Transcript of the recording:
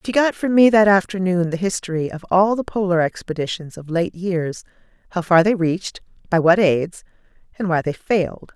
He got from me that afternoon the history of all the polar expeditions of late years, how far they reached, by what aids, and why they failed.